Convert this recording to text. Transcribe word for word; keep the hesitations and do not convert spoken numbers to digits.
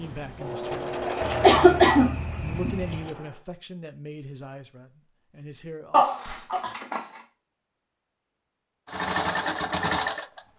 leaned back in his chair, looking at me with an affection that made his eyes red, and his hair up.